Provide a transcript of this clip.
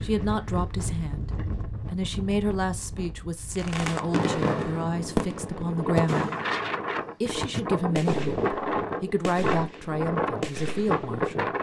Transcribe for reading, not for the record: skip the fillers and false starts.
She had not dropped his hand, and as she made her last speech was sitting in her old chair with her eyes fixed upon the grandma. If she should give him any hope, he could ride back triumphant as a field marshal.